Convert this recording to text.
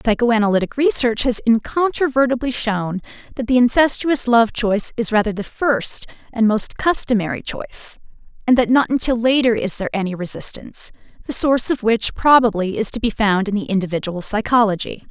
Psychoanalytic research has incontrovertibly shown that the incestuous love choice is rather the first and most customary choice, and that not until later is there any resistance, the source of which probably is to be found in the individual's psychology.